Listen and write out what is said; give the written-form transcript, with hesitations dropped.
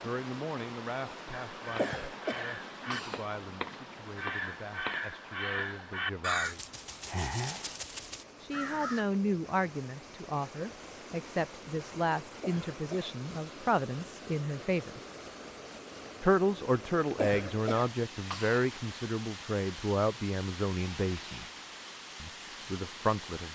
During the morning, the raft passed by the picturesque group of islands situated in the vast estuary of the Javali. She had no new argument to offer, except this last interposition of Providence in her favor. Turtles or turtle eggs are an object of very considerable trade throughout the Amazonian basin, with a frontlet of